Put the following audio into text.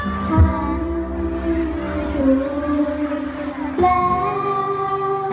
(no speech)